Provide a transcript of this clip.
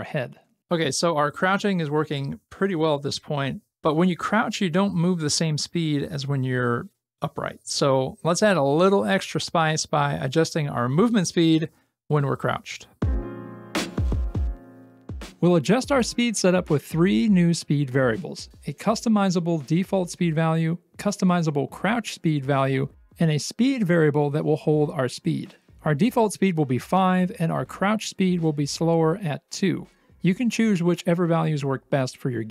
ahead. Okay, so our crouching is working pretty well at this point, but when you crouch, you don't move the same speed as when you're upright. So let's add a little extra spice by adjusting our movement speed when we're crouched. We'll adjust our speed setup with 3 new speed variables: a customizable default speed value, customizable crouch speed value, and a speed variable that will hold our speed. Our default speed will be 5 and our crouch speed will be slower at 2. You can choose whichever values work best for your